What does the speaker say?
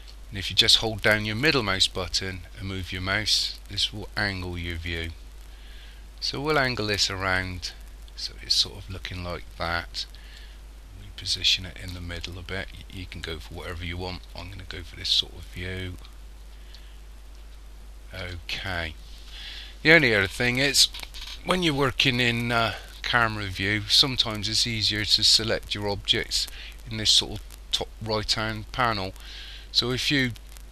And if you just hold down your middle mouse button and move your mouse, this will angle your view. So we'll angle this around so it's sort of looking like that. We position it in the middle a bit. You can go for whatever you want. I'm going to go for this sort of view. Okay. The only other thing is, when you're working in camera view, sometimes it's easier to select your objects in this sort of top right hand panel. So if you